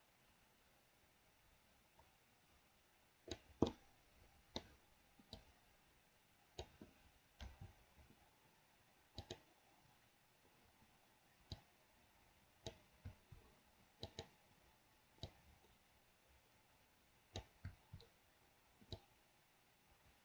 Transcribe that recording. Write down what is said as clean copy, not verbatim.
(no speech)